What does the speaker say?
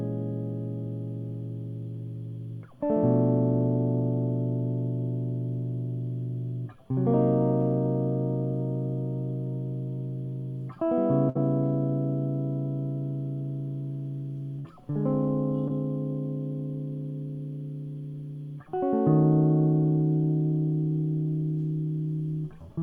(no speech)